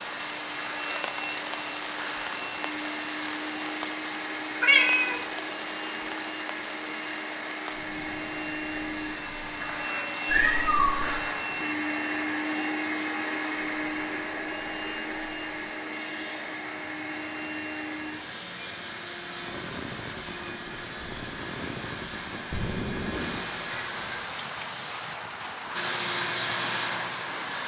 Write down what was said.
(no speech)